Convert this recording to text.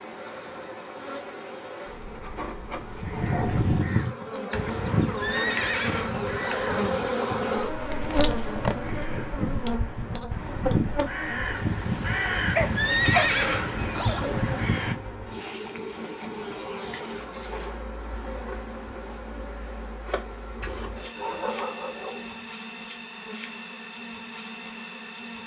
(no speech)